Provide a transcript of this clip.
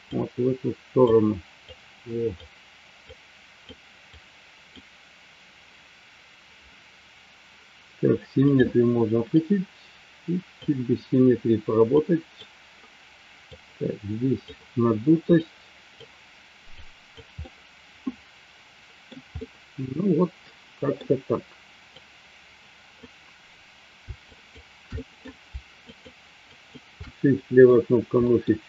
вот в эту сторону. Вот. Так, симметрию можно отключить и чуть без симметрии поработать. Так, здесь надутость. Ну вот, как-то так. Shift левая кнопка мыши